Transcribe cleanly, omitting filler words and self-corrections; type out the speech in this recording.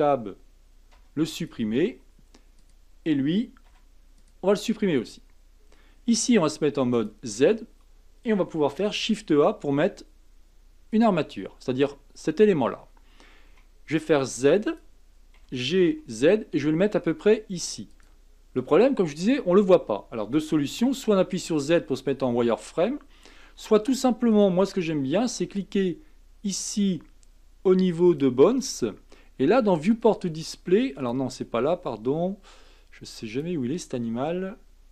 tab, le supprimer. Et lui, on va le supprimer aussi. Ici, on va se mettre en mode Z. Et on va pouvoir faire Shift A pour mettre une armature, c'est-à-dire cet élément-là. Je vais faire Z, G, Z, et je vais le mettre à peu près ici. Le problème, comme je disais, on ne le voit pas. Alors, deux solutions, soit on appuie sur Z pour se mettre en wireframe, soit tout simplement, moi ce que j'aime bien, c'est cliquer ici au niveau de Bones, et là dans Viewport Display, alors non, c'est pas là, pardon, je ne sais jamais où il est cet animal,